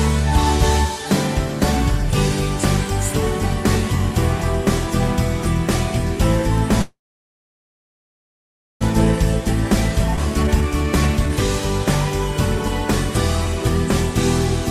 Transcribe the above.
(no speech)